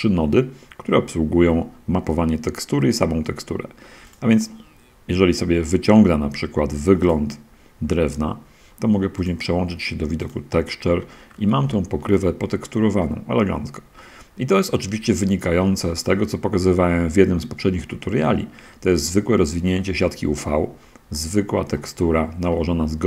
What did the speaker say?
3 nody, które obsługują mapowanie tekstury i samą teksturę. A więc jeżeli sobie wyciągnę na przykład wygląd drewna, to mogę później przełączyć się do widoku Texture i mam tą pokrywę poteksturowaną, elegancko. I to jest oczywiście wynikające z tego, co pokazywałem w jednym z poprzednich tutoriali. To jest zwykłe rozwinięcie siatki UV, zwykła tekstura nałożona zgodnie